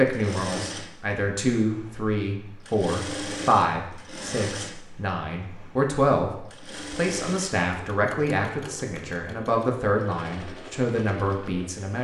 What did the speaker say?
numerals, either 2, 3, 4, 5, 6, 9, or 12. Place on the staff directly after the signature and above the third line, show the number of beats in a measure.